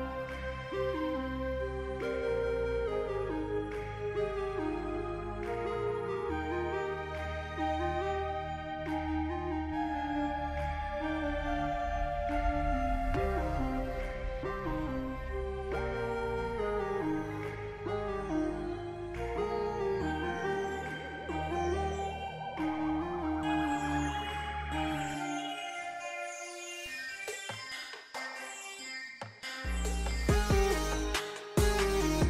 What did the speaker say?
(no speech)